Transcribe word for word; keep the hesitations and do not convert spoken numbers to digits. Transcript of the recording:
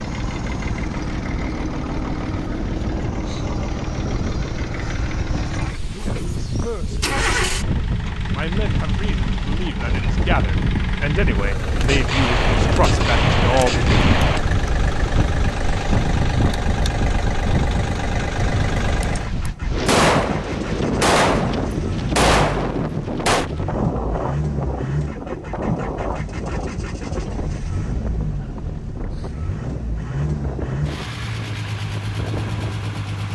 My men have reason to believe that it is gathered, and anyway, they view it as trust that it should all be.